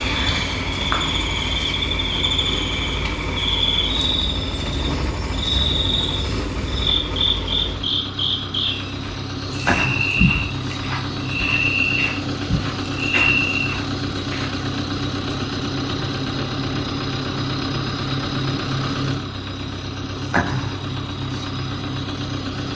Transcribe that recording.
(no speech)